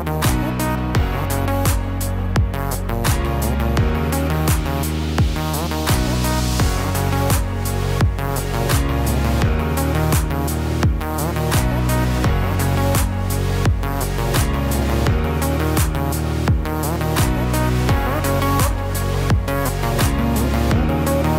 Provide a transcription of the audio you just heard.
(no speech)